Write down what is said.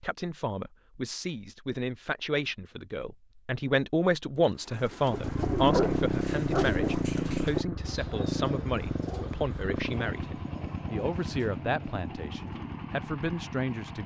Captain Farmer was seized with an infatuation for the girl, and he went almost at once to her father, asking for her hand in marriage and proposing to settle a sum of money upon her if she married him. The overseer of that plantation had forbidden strangers to